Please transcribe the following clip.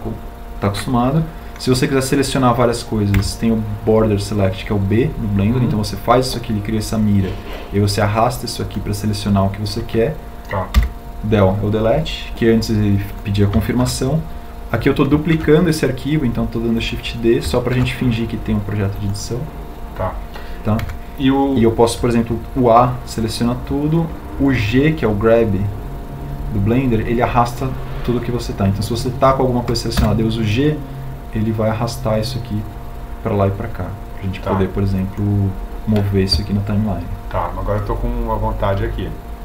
está acostumado. Se você quiser selecionar várias coisas, tem o Border Select, que é o B no Blender, então você faz isso aqui, ele cria essa mira, e você arrasta isso aqui para selecionar o que você quer. Del é o Delete, que antes ele pedia confirmação. Aqui eu estou duplicando esse arquivo, então estou dando Shift D, só para a gente fingir que tem um projeto de edição. Tá? E eu posso, por exemplo, o A seleciona tudo, o G, que é o Grab do Blender, ele arrasta tudo que você está. Então se você está com alguma coisa selecionada e usa o G, ele vai arrastar isso aqui para lá e para cá, para a gente poder, por exemplo, mover isso aqui na timeline. Tá, agora eu estou com uma vontade aqui.